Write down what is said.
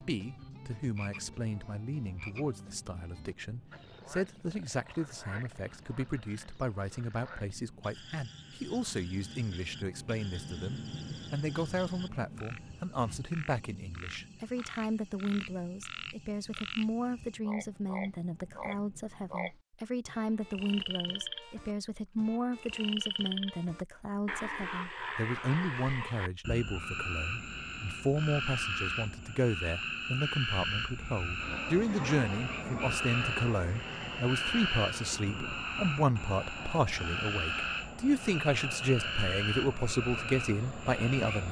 B, to whom I explained my leaning towards this style of diction, said that exactly the same effect could be produced by writing about places quite hand. He also used English to explain this to them, and they got out on the platform and answered him back in English. Every time that the wind blows, it bears with it more of the dreams of men than of the clouds of heaven. Every time that the wind blows, it bears with it more of the dreams of men than of the clouds of heaven. There was only one carriage labelled for Cologne, and 4 more passengers wanted to go there than the compartment would hold. During the journey from Ostend to Cologne, I was 3 parts asleep and 1 part partially awake. Do you think I should suggest paying if it were possible to get in by any other means?